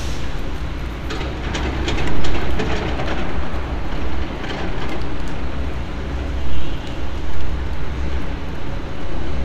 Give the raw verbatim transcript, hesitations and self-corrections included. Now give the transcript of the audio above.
(no speech)